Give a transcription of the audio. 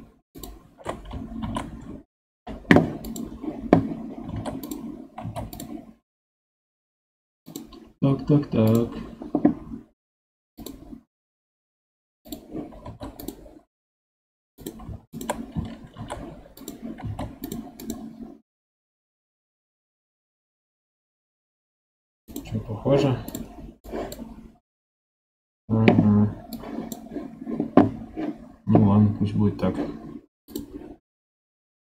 Так. Что, похоже? Ага. Ну ладно, пусть будет так.